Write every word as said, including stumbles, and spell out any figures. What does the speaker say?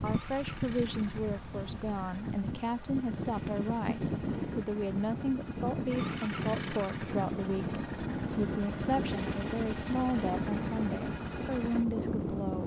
Our fresh provisions were of course gone, and the captain had stopped our rice, so that we had nothing but salt beef and salt pork throughout the week, with the exception of a very small duff on Sunday, if a wind could blow.